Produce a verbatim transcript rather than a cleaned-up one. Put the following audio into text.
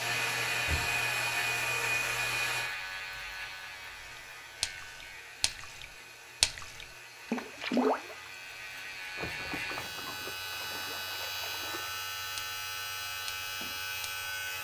(no speech)